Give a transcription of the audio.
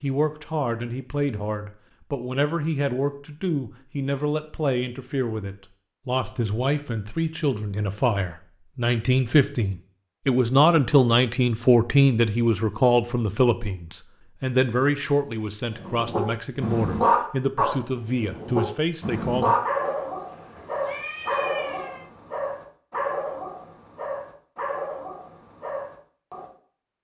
He worked hard and he played hard, but whenever he had work to do he never let play interfere with it. Lost his wife and 3 children in a fire. 1915. It was not until 1914 that he was recalled from the Philippines, and then very shortly was sent across the Mexican border in the pursuit of Villa. To his face they called him